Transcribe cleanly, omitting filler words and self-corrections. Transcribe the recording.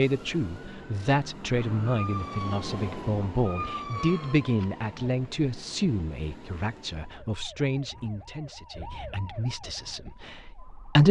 The truth, that trait of mind in the philosophic Bon did begin at length to assume a character of strange intensity and mysticism,